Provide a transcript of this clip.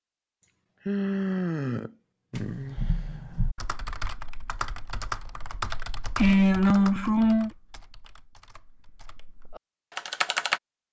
E non from